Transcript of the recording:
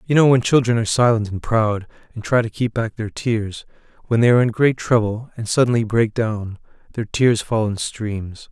You know, when children are silent and proud and try to keep back their tears, when they are in great trouble and suddenly break down, their tears fall in streams.